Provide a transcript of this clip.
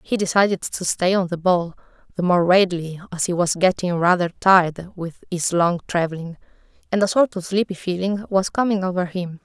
He decided to stay on the ball, the more readily as he was getting rather tired with his long traveling, and a sort of sleepy feeling was coming over him.